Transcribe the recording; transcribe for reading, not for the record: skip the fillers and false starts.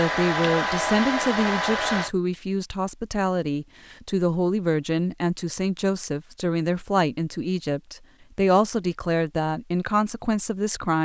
They were descendants of the Egyptians who refused hospitality to the Holy Virgin and to Saint Joseph during their flight into Egypt. They also declared that, in consequence of this crime,